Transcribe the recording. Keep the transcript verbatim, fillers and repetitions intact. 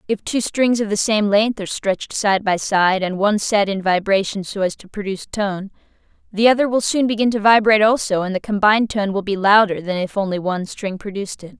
If two strings of the same length are stretched side by side and one set in vibration so as to produce tone, the other will soon begin to vibrate also, and the combined tone will be louder than if only one string produced it.